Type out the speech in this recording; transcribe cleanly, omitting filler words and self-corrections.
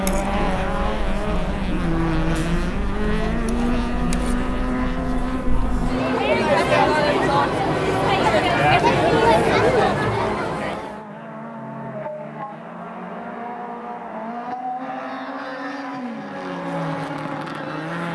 (no speech)